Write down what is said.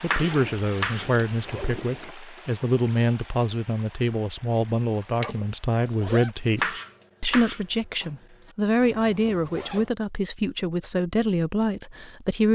"What papers are those?" inquired Mr. Pickwick, as the little man deposited on the table a small bundle of documents tied with red tape. Passionate rejection, the very idea of which withered up his future with so deadly a blight, that he